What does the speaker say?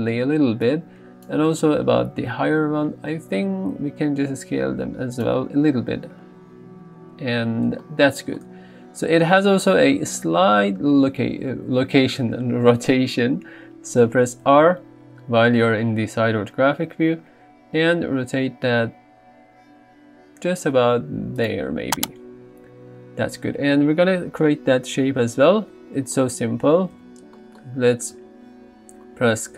a little bit. And also about the higher one, I think we can just scale them as well a little bit, and that's good. So it has also a slide location and rotation. So press R while you're in the sideward graphic view and rotate that just about there maybe. That's good. And we're gonna create that shape as well. It's so simple. Let's press